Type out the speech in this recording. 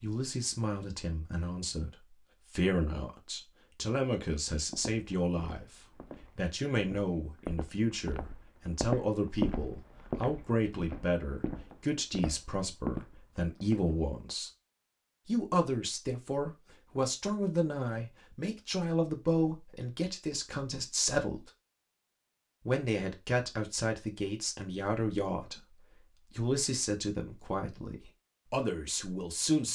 Ulysses smiled at him and answered, "Fear not. Telemachus has saved your life, that you may know in the future and tell other people how greatly better good deeds prosper than evil ones. You others, therefore, who are stronger than I, make trial of the bow and get this contest settled." When they had got outside the gates and the outer yard, Ulysses said to them quietly, "Others who will soon